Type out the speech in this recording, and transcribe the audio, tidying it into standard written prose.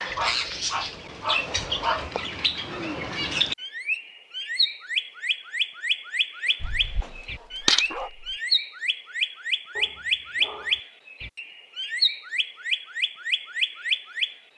(no speech)